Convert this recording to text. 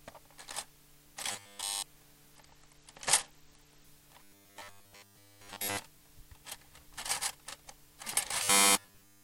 (no speech)